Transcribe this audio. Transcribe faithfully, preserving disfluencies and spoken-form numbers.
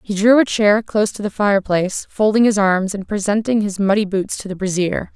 He drew a chair close to the fireplace, folding his arms and presenting his muddy boots to the brazier.